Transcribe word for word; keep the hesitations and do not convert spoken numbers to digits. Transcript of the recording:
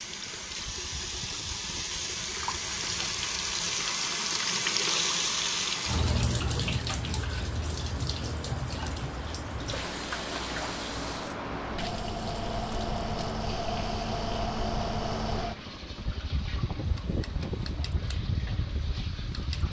(no speech)